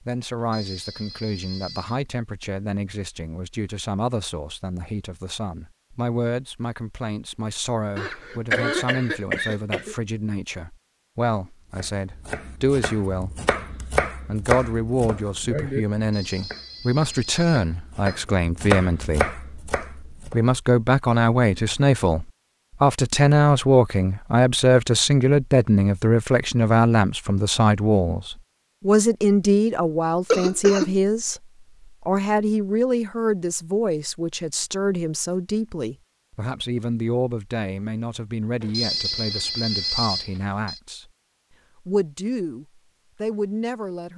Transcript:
Thence arises the conclusion that the high temperature then existing was due to some other source than the heat of the sun. My words, my complaints, my sorrow would have had some influence over that frigid nature. Well, I said, do as you will, and God reward your superhuman energy. We must return, I exclaimed vehemently. We must go back on our way to Snæfell. After 10 hours walking, I observed a singular deadening of the reflection of our lamps from the side walls. Was it indeed a wild fancy of his? Or had he really heard this voice which had stirred him so deeply? Perhaps even the orb of day may not have been ready yet to play the splendid part he now acts. Would do. They would never let her